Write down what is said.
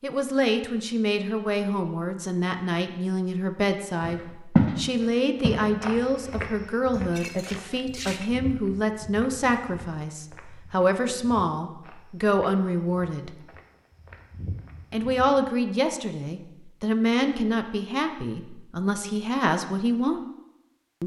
It was late when she made her way homewards, and that night, kneeling at her bedside, she laid the ideals of her girlhood at the feet of Him who lets no sacrifice, however small, go unrewarded. And we all agreed yesterday that a man cannot be happy unless he has what he wants.